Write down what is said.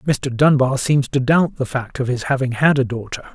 Mr. Dunbar seems to doubt the fact of his having had a daughter.